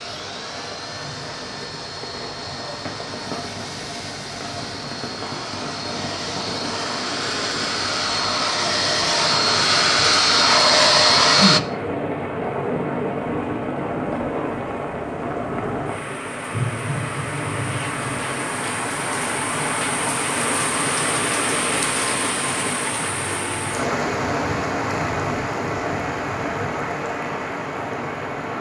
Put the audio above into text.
(no speech)